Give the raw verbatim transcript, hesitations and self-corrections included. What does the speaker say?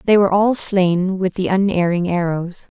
They were all slain with the unerring arrows.